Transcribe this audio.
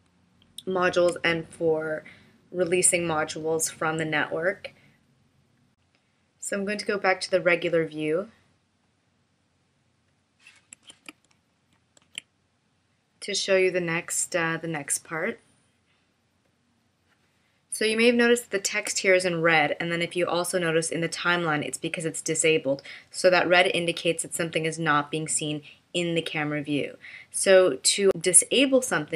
modules and for releasing modules from the network. So I'm going to go back to the regular view to show you the next part. So you may have noticed the text here is in red, and then if you also notice in the timeline, it's because it's disabled. So that red indicates that something is not being seen in the camera view. So to disable something,